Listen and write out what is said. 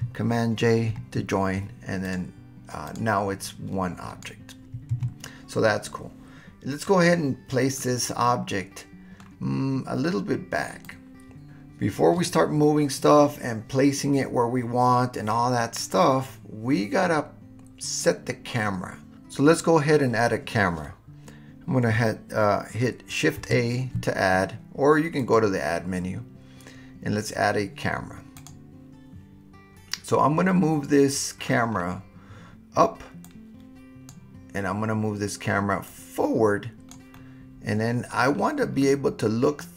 Command J to join, and then now it's one object. So that's cool. Let's go ahead and place this object a little bit back. Before we start moving stuff and placing it where we want and all that stuff, we gotta set the camera. So let's go ahead and add a camera. I'm gonna hit Shift A to add, or you can go to the add menu, and let's add a camera. So I'm gonna move this camera up, and I'm gonna move this camera forward, and then I want to be able to look